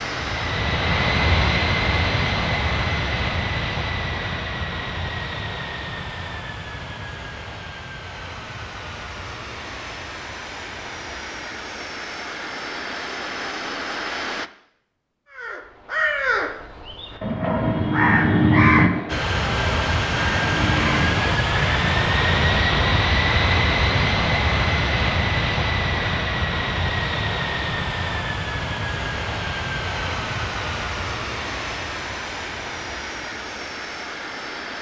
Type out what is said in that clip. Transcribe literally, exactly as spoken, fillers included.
(no speech)